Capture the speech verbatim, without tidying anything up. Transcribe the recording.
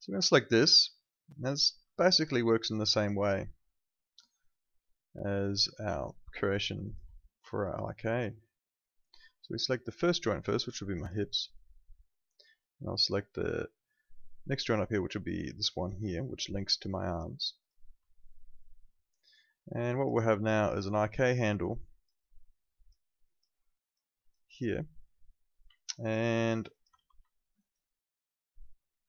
So I'm going to select this. This basically works in the same way as our creation for our arcade. So we select the first joint first, which will be my hips. And I'll select the next joint up here, which will be this one here, which links to my arms. And what we'll have now is an arcade handle here, and